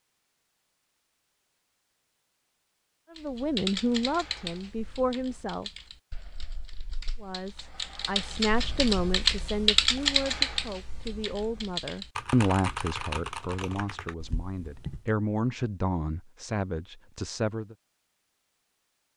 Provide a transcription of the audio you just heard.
One of the women who loved him before himself was, I snatched a moment to send a few words of hope to the old mother. And laughed his heart, for the monster was minded, ere morn should dawn, savage, to sever the